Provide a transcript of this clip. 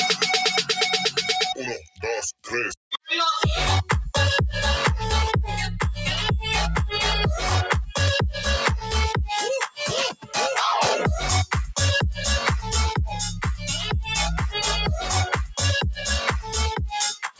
(no speech)